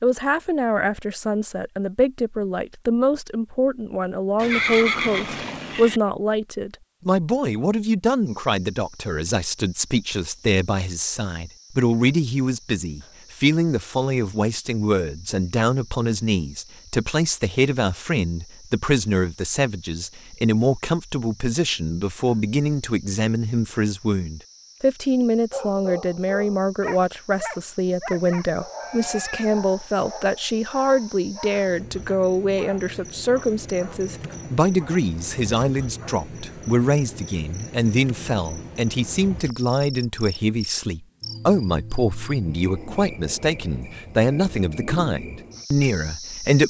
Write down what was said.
It was half an hour after sunset, and the Big Dipper light, the most important one along the whole coast, was not lighted. "My boy, what have you done?" cried the doctor as I stood speechless there by his side. But already he was busy, feeling the folly of wasting words, and down upon his knees, to place the head of our friend, the prisoner of the savages, in a more comfortable position before beginning to examine him for his wound. 15 minutes longer did Mary Margaret watch restlessly at the window. Mrs. Campbell felt that she hardly dared to go away under such circumstances. By degrees his eyelids dropped, were raised again, and then fell, and he seemed to glide into a heavy sleep. "Oh, my poor friend, you are quite mistaken. They are nothing of the kind." Nearer, and it